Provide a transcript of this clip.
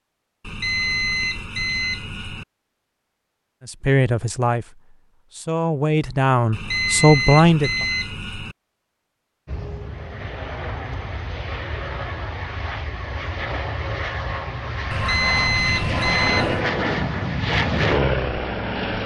The spirit of his life, so weighed down, so blinded by